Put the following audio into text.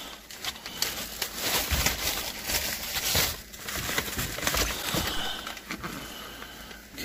(no speech)